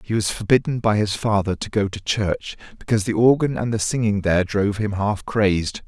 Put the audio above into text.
He was forbidden by his father to go to church because the organ and the singing there drove him half crazed.